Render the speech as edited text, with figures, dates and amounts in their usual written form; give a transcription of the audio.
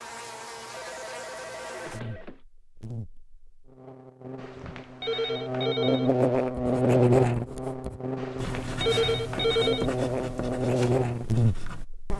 (no speech)